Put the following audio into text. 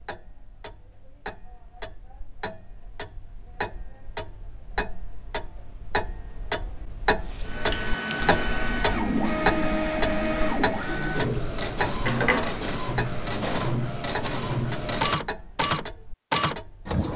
(no speech)